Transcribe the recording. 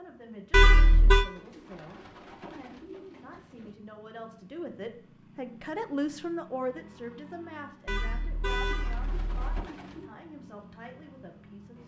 One of them had just purchased a little sail, and, not seeming to know what else to do with it, had cut it loose from the oar that served as a mast and wrapped it round his body, tying himself tightly with a piece of